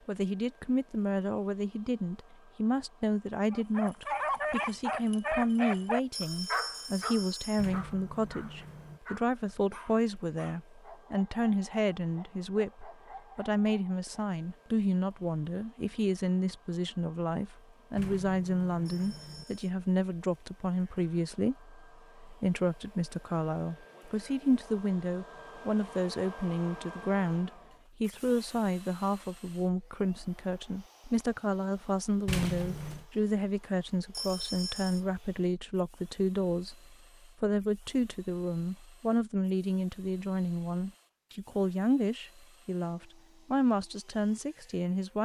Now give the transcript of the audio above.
Whether he did commit the murder or whether he didn't, he must know that I did not, because he came upon me waiting as he was tearing from the cottage. The driver thought boys were there, and turned his head and his whip, but I made him a sign. Do you not wonder, if he is in this position of life, and resides in London, that you have never dropped upon him previously?" interrupted Mr. Carlyle. Proceeding to the window, one of those opening to the ground, he threw aside the half of the warm crimson curtain. Mr. Carlyle fastened the window, drew the heavy curtains across, and turned rapidly to lock the 2 doors, for there were 2 to the room, one of them leading into the adjoining one. "You call youngish?" he laughed. "My master's turned 60, and his wife